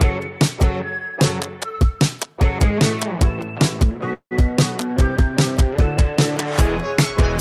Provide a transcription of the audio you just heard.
(no speech)